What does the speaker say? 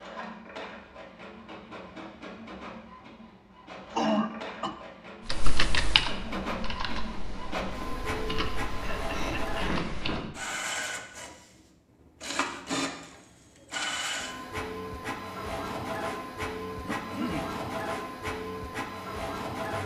(no speech)